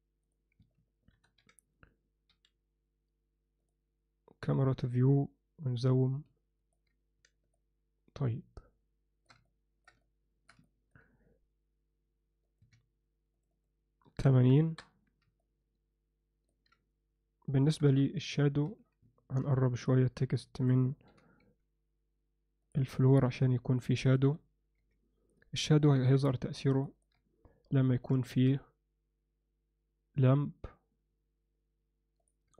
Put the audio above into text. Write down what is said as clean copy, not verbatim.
كاميرا فيو ونزوم. طيب 80. بالنسبة للشادو هنقرب شوية التكست من الفلور عشان يكون في شادو. الشادو هيظهر تأثيره لما يكون فيه لامب